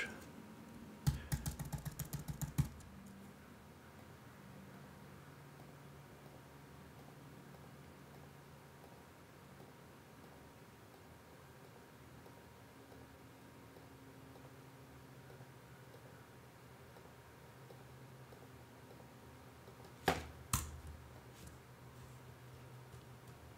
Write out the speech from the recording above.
(no speech)